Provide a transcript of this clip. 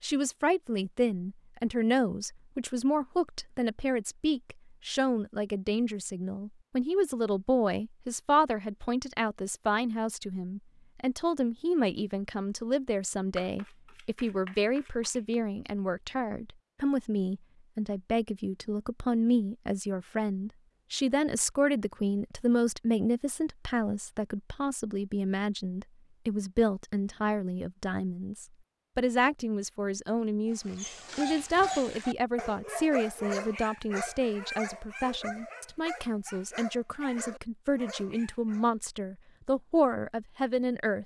She was frightfully thin, and her nose, which was more hooked than a parrot's beak, shone like a danger signal. When he was a little boy, his father had pointed out this fine house to him, and told him he might even come to live there some day, if he were very persevering and worked hard. Come with me, and I beg of you to look upon me as your friend. She then escorted the queen to the most magnificent palace that could possibly be imagined. It was built entirely of diamonds. But his acting was for his own amusement, and it is doubtful if he ever thought seriously of adopting the stage as a profession. My counsels and your crimes have converted you into a monster, the horror of heaven and earth.